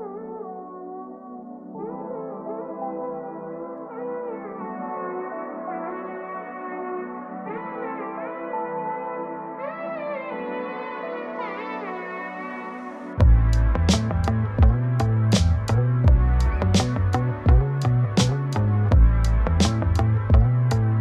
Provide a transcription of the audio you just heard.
(no speech)